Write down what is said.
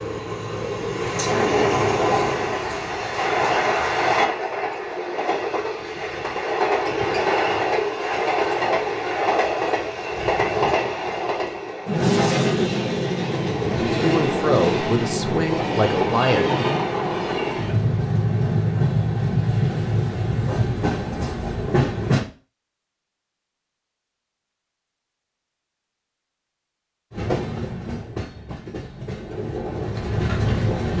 With a swing like a lion.